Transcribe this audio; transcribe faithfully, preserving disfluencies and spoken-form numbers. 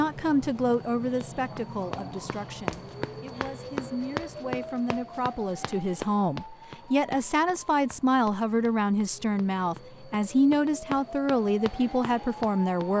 not come to gloat over the spectacle of destruction. It was his nearest way from the necropolis to his home. Yet a satisfied smile hovered around his stern mouth as he noticed how thoroughly the people had performed their work.